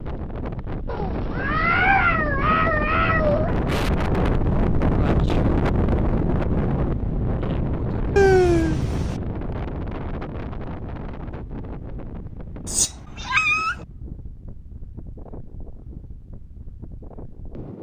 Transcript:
(no speech)